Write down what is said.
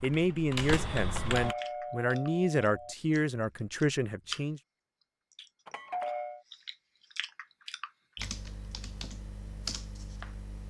It may be in years hence when our needs and our tears and our contrition have changed.